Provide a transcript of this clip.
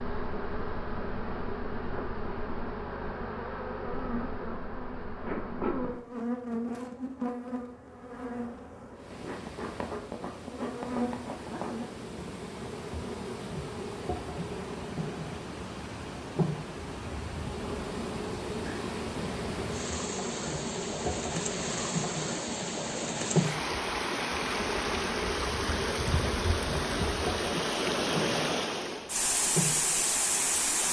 (no speech)